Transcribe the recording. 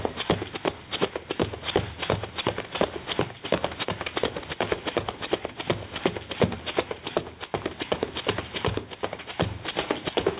(no speech)